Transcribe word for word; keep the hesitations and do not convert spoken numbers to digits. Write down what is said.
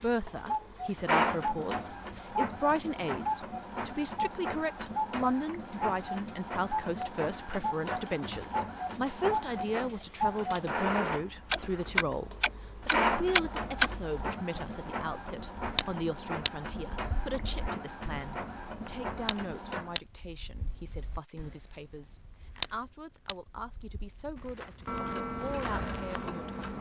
"Bertha," he said after a pause, "it's Brighton A's. To be strictly correct, London, Brighton and South Coast First Preference debentures. My first idea was to travel by the Brno route through the Tyrol, but a queer little episode which met us at the outset on the Austrian frontier put a check to this plan." "Take down notes from my dictation," he said, fussing with his papers, "and afterwards I will ask you to be so good as to copy all out hair on your tongue.